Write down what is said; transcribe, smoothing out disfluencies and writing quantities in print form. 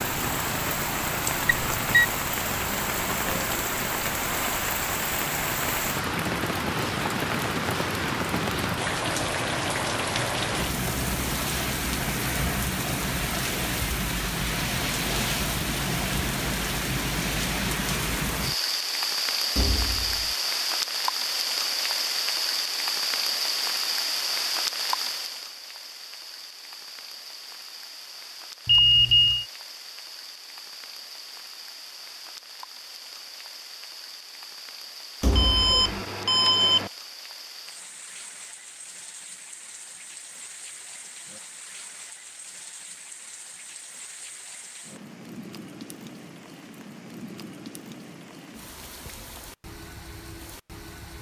(no speech)